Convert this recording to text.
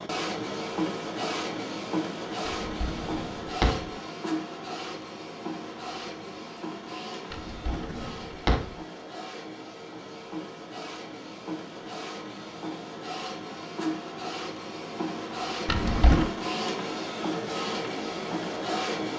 (no speech)